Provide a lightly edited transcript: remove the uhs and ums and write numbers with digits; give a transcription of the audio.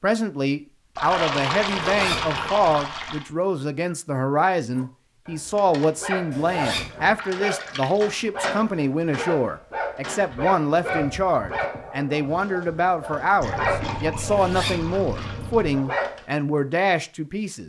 Presently, out of a heavy bank of fog which rose against the horizon, he saw what seemed land. After this, the whole ship's company went ashore, except one left in charge, and they wandered about for hours, yet saw nothing more, footing, and were dashed to pieces.